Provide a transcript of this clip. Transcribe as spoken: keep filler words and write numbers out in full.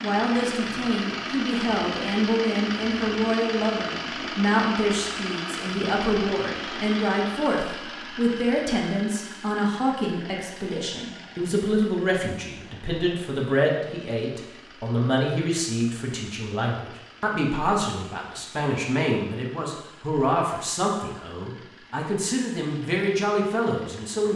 While thus detained, he beheld Anne Boleyn and her royal lover mount their steeds in the upper ward and ride forth with their attendants on a hawking expedition. He was a political refugee, dependent for the bread he ate on the money he received for teaching language. I'd be positive about the Spanish Main, but it was hurrah for something, oh. I considered them very jolly fellows, and so